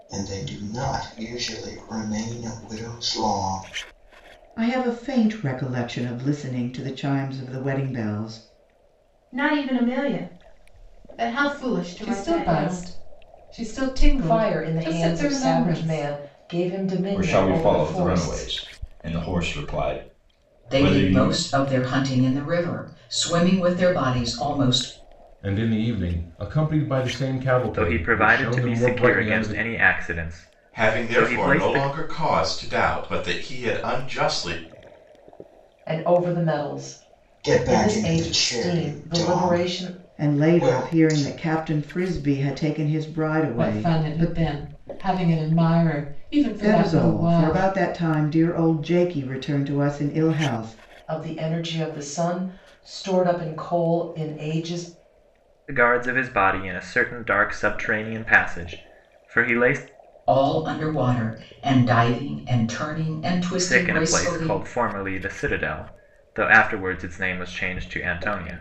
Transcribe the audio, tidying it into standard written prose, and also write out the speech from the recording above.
and they do not usually remain widows long. I have a faint recollection of listening to the chimes of the wedding bells. Not even Amelia. But how foolish to write that. She still buzzed. She still tingled. Fire in the hands of savage man gave him dominion. Or shall we follow the runaways? And the horse replied, They did most of their hunting in the river, swimming with their bodies almost. And in the evening, accompanied by the same cavalcade, so he provided to be secure against any accidents. Having therefore no longer cause to doubt but that he had unjustly. And over the metals. Get back in this age of steam, the liberation. And later appearing that Captain Frisbee had taken his bride away. What fun it had been, having an admirer, even for that little while. For about that time, dear old Jakey returned to us in ill health. Of the energy of the sun, stored up in coal in ages. The guards of his body in a certain dark subterranean passage, for he lay all underwater, and diving, and turning, and twisting sick in a place called formerly the Citadel, though afterwards its name was changed to Antonia.